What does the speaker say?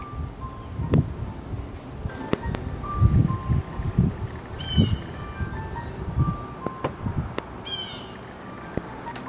(no speech)